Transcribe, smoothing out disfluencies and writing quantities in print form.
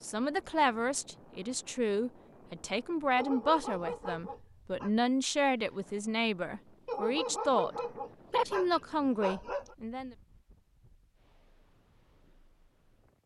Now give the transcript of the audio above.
Some of the cleverest, it is true, had taken bread and butter with them, but none shared it with his neighbour, for each thought, let him look hungry, and then